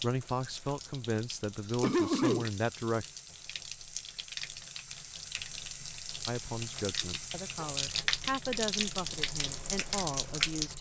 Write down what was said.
Running Fox felt convinced that the village was somewhere in that direction. High upon his judgment. Other caller, half a dozen buffeted him, and all abused